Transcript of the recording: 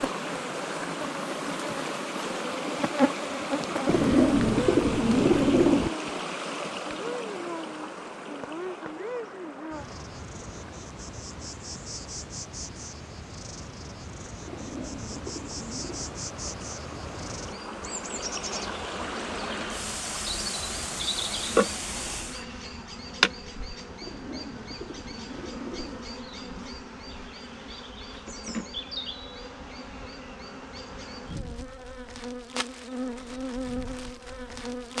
(no speech)